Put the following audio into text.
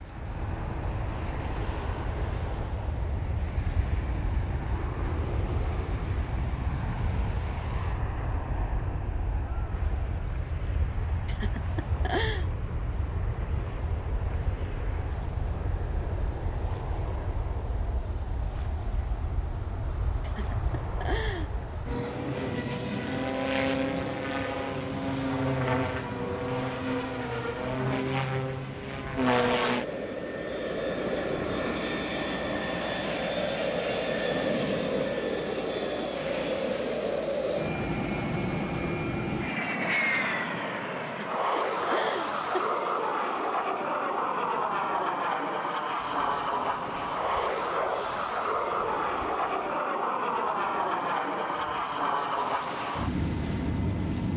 (no speech)